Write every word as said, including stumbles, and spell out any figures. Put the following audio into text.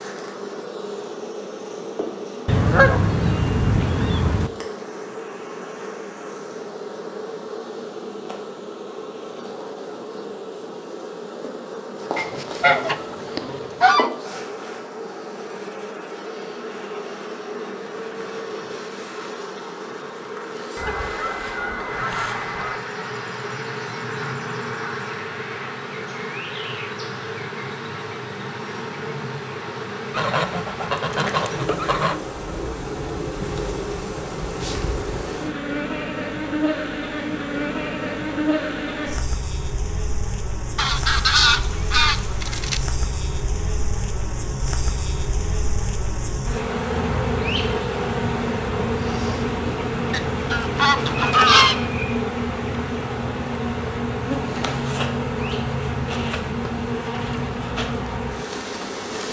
(no speech)